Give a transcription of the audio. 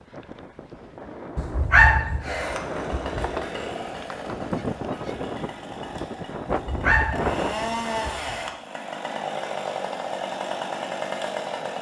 (no speech)